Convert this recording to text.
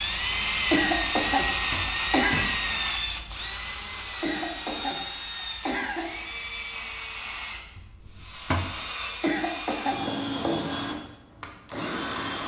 (no speech)